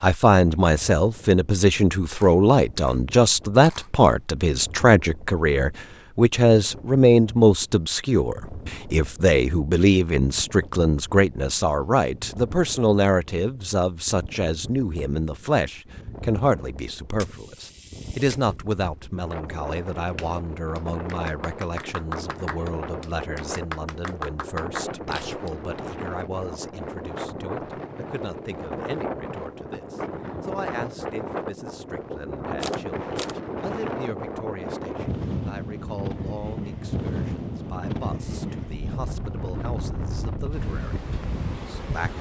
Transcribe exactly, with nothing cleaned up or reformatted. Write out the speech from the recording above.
I find myself in a position to throw light on just that part of his tragic career which has remained most obscure. If they who believe in Strickland's greatness are right, the personal narratives of such as knew him in the flesh can hardly be superfluous. It is not without melancholy that I wander among my recollections of the world of letters in London when first, bashful but eager, I was introduced to it. I could not think of any retort to this, so I asked if Missus Strickland had children. I lived near Victoria Station, and I recall long excursions by bus to the hospitable houses of the literary world. Back